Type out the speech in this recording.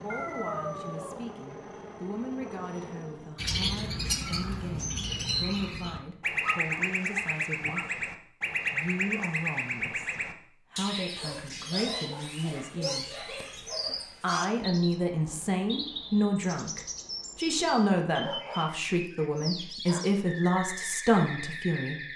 All the while she was speaking, the woman regarded her with a hard, stony gaze, then replied, coldly and decisively, "You are wrong, miss. How they contemplated you as English. I am neither insane nor drunk." "She shall know then," half shrieked the woman, as if at last stung to fury.